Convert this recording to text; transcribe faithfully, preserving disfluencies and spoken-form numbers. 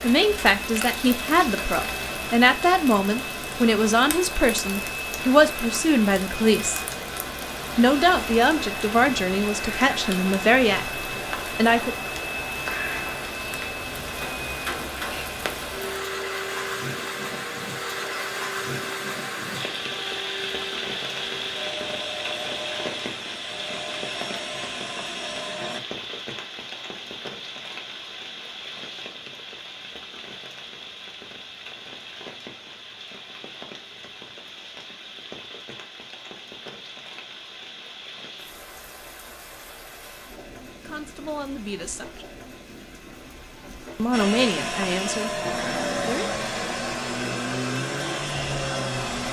The main fact is that he had the probe, and at that moment, when it was on his person, he was pursued by the police. No doubt the object of our journey was to catch him in the very act, and I could... Constable on the beat as such. Monomania, I answered.